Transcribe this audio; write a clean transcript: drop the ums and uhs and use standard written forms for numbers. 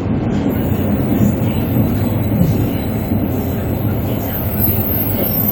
(no speech)